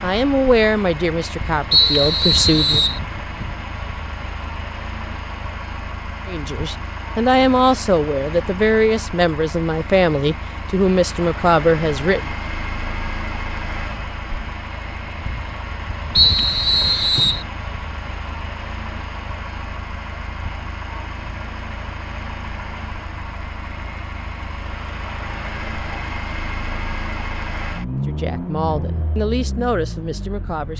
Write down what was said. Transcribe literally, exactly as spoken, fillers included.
I am aware, my dear Mister Copperfield, pursued Miss Strangers, and I am also aware that the various members of my family to whom Mister Micawber has written Mister Jack Maldon, the least notice of Mister Micawber's